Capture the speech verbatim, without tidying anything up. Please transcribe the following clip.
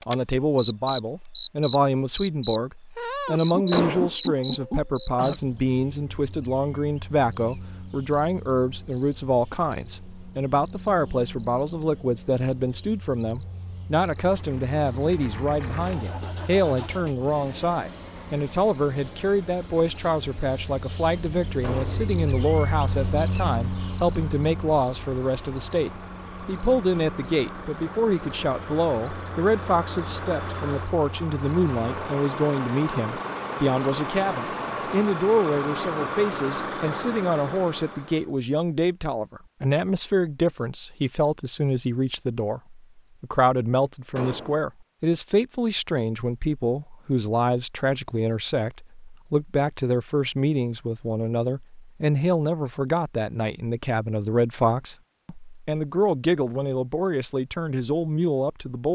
On the table was a Bible and a volume of Swedenborg, and among the usual strings of pepper pods and beans and twisted long green tobacco were drying herbs and roots of all kinds, and about the fireplace were bottles of liquids that had been stewed from them. Not accustomed to have ladies ride behind him, Hale had turned the wrong side, and Tulliver had carried that boy's trouser patch like a flag to victory and was sitting in the lower house at that time, helping to make laws for the rest of the state. He pulled in at the gate, but before he could shout "Blow," the Red Fox had stepped from the porch into the moonlight and was going to meet him. Beyond was a cabin. In the doorway were several faces, and sitting on a horse at the gate was young Dave Tulliver. An atmospheric difference he felt as soon as he reached the door. The crowd had melted from the square. It is fatefully strange when people, whose lives tragically intersect, look back to their first meetings with one another, and Hale never forgot that night in the cabin of the Red Fox. And the girl giggled when he laboriously turned his old mule up to the bowl.